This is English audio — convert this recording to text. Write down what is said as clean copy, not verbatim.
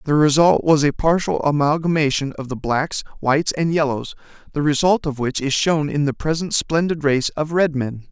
The result was a partial amalgamation of the blacks, whites, and yellows, the result of which is shown in the present splendid race of red men.